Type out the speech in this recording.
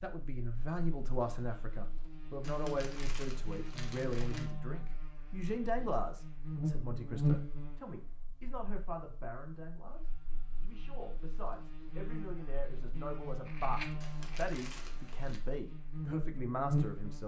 That would be invaluable to us in Africa, who have not always any food to eat and rarely anything to drink." "Eugene Danglars," said Monte Cristo. "Tell me, is not her father Baron Danglars?" "To be sure. Besides, every millionaire is as noble as a bastard; that is, he can be, perfectly master of himself.